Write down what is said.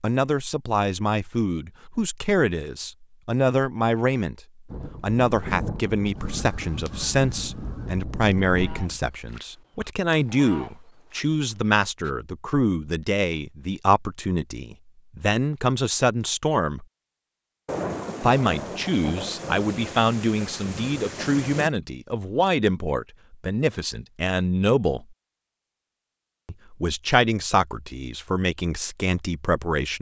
another supplies my food, whose care it is, another my raiment, another hath given me perceptions of sense and primary conceptions. What can I do? Choose the master, the crew, the day, the opportunity. Then comes a sudden storm. If I might choose, I would be found doing some deed of true humanity, of wide import, beneficent and noble. Was chiding Socrates for making scanty preparation